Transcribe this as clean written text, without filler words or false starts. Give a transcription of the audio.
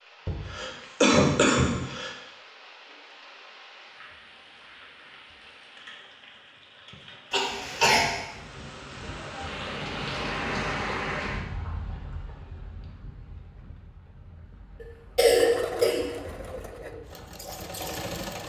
(no speech)